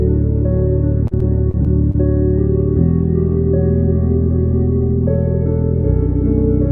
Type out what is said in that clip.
(no speech)